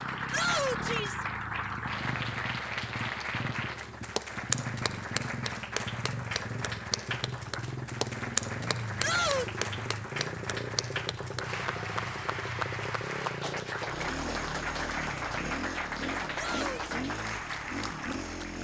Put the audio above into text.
Oh, jeez.